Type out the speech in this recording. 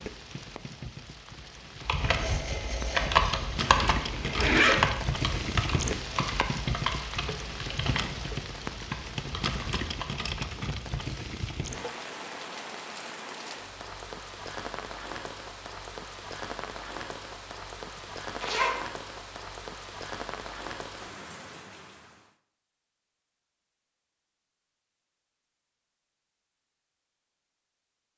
(no speech)